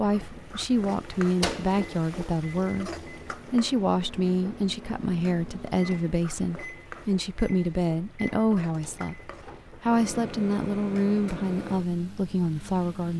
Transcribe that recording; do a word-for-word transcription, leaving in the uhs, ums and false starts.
wife, she walked me into the backyard without a word. Then she washed me, and she cut my hair to the edge of the basin, and she put me to bed, and oh, how I slept. How I slept in that little room behind the oven, looking on the flower garden.